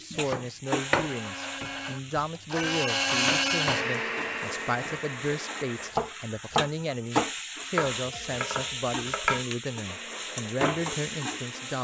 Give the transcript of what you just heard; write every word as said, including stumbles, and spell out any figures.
soreness in their viewings, and damage their will to reach her husband in spite of adverse fates and of a cunning enemy. Hilda's sense of bodily pain within her, and rendered her instincts dull.